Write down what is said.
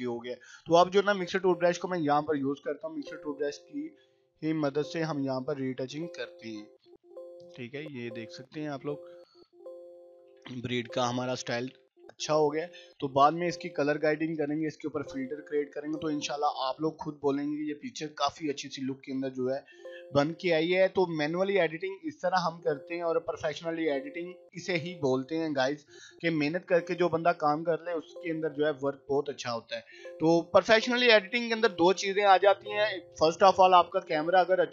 हो गया। तो अब जो ना मिक्सर टूल ब्रश को मैं यहाँ पर यूज करता हूँ, मिक्सर टूल ब्रश की मदद से हम यहाँ पर रीटचिंग करते हैं। ठीक है, ये देख सकते हैं आप लोग, ब्रीड का हमारा स्टाइल अच्छा हो गया। तो बाद में इसकी कलर गाइडिंग करेंगे, इसके ऊपर फिल्टर क्रिएट करेंगे, तो इंशाल्लाह आप लोग खुद बोलेंगे कि ये पिक्चर काफी अच्छी सी लुक के अंदर जो है बन के आई है। तो मैनुअली एडिटिंग इस तरह हम करते हैं और प्रोफेशनली एडिटिंग इसे ही बोलते हैं गाइस, कि मेहनत करके जो बंदा काम कर ले उसके अंदर जो है वर्क बहुत अच्छा होता है। तो प्रोफेशनली एडिटिंग के अंदर दो चीजें आ जाती हैं। फर्स्ट ऑफ ऑल आपका कैमरा अगर